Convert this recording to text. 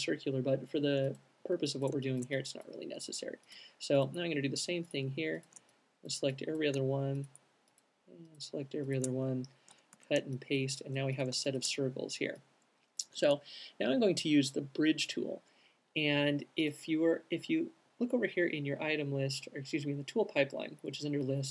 circular, but for the purpose of what we're doing here, it's not really necessary. So now I'm going to do the same thing here. I'll select every other one, and select every other one, cut and paste, and now we have a set of circles here. So now I'm going to use the bridge tool, and if you look over here in your item list, or excuse me, in the tool pipeline, which is under list,